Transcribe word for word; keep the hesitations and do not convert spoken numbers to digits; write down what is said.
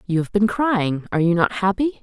You have been crying. Are you not happy?